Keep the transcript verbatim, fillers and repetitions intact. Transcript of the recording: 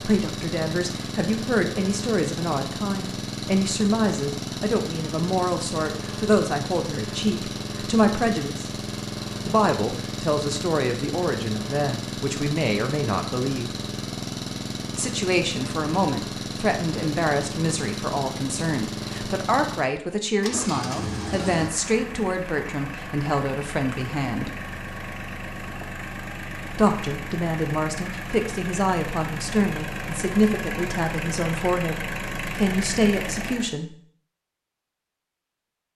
Pray, Doctor Danvers, have you heard any stories of an odd kind? Any surmises? I don't mean of a moral sort, for those I hold very cheap. To my prejudice. The Bible tells a story of the origin of man, which we may or may not believe. The situation, for a moment, threatened embarrassed misery for all concerned. But Arkwright, with a cheery smile, advanced straight toward Bertram and held out a friendly hand. Doctor, demanded Marston, fixing his eye upon him sternly and significantly tapping his own forehead, can you stay execution?